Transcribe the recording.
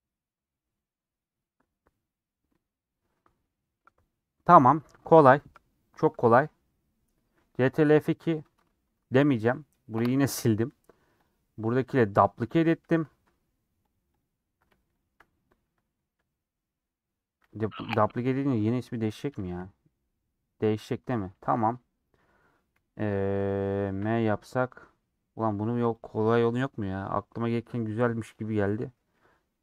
Tamam. Kolay. Çok kolay. Ctrl F2 demeyeceğim. Burayı yine sildim. Buradakiyle duplicate ettim. Duplicate edince yeni ismi değişecek mi ya? Değişecek değil mi? Tamam. M yapsak. Ulan bunun kolay yolu yok mu ya? Aklıma gelirken güzelmiş gibi geldi.